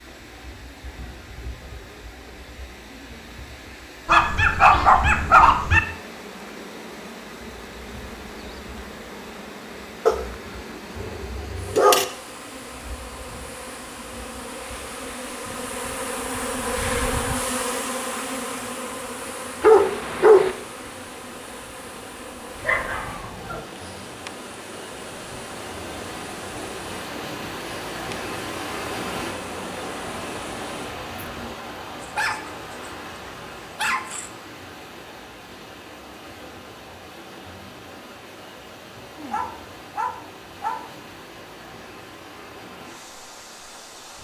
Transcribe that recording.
(no speech)